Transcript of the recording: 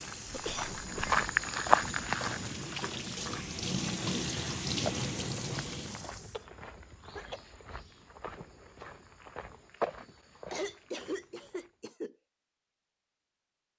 (no speech)